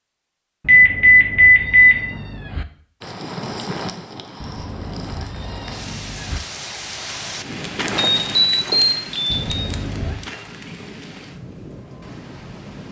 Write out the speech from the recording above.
(no speech)